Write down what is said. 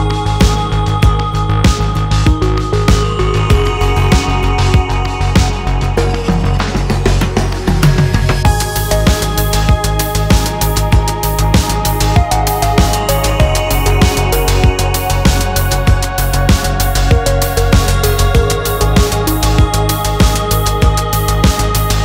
(no speech)